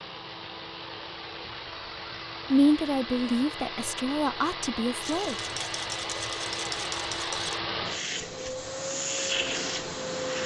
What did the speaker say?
mean that I believe that Estrella ought to be a slave.